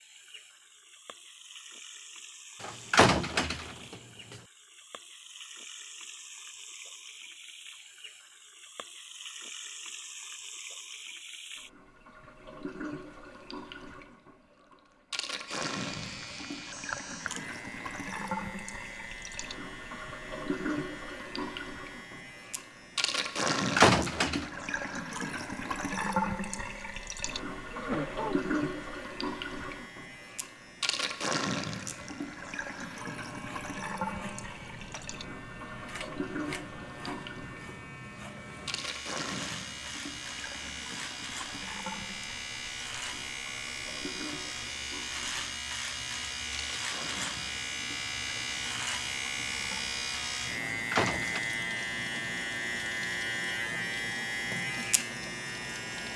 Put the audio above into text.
(no speech)